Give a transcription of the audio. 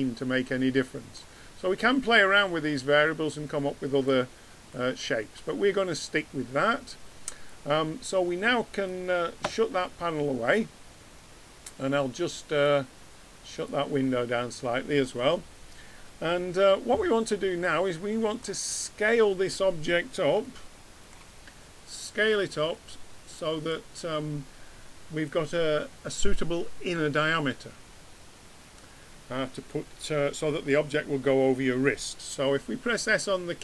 to make any difference. So we can play around with these variables and come up with other shapes, but we're going to stick with that. So we now can shut that panel away, and I'll just shut that window down slightly as well. And what we want to do now is we want to scale this object up, scale it up so that we've got a suitable inner diameter to put so that the object will go over your wrist. So if we press S on the